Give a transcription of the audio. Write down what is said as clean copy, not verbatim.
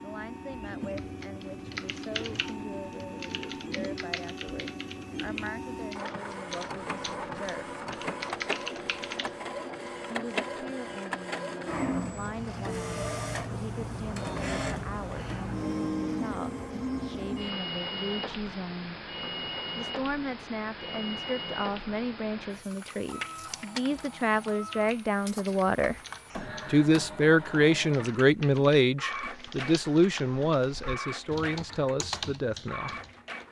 The lines they met with, and which were so singularly verified afterwards, are marked with their initials in the local reserve. He was a queer animal, blind of one eye, but he could stand the sun for hours, himself, shaving of the blue cheese vine. The storm had snapped and stripped off many branches from the trees. These the travelers dragged down to the water. To this fair creation of the Great Middle Age, the dissolution was, as historians tell us, the death knell.